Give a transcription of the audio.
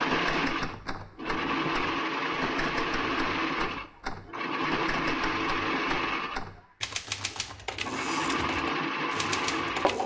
(no speech)